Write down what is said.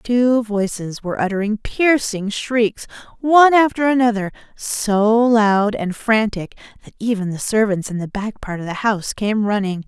2 voices were uttering piercing shrieks, one after another, so loud and frantic that even the servants in the back part of the house came running.